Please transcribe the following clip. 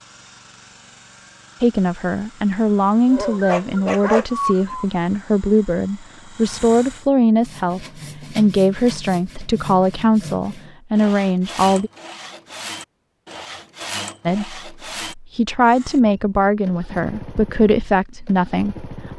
taken of her, and her longing to live in order to see again her bluebird, restored Florina's health and gave her strength to call a council and arrange all. He tried to make a bargain with her, but could effect nothing.